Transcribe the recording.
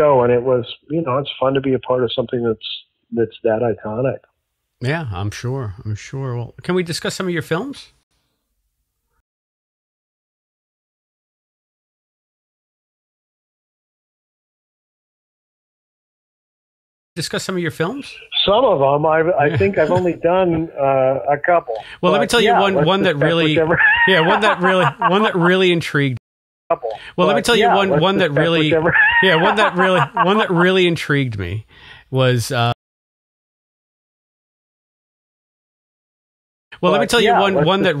show, and it was, it's fun to be a part of something that's that iconic. Yeah, I'm sure. Well, can we discuss some of your films? Some of them. I think I've only done a couple. Well, let me tell you one that really, one that really intrigued. Well, let me tell you one that really intrigued me was. Let me tell you one that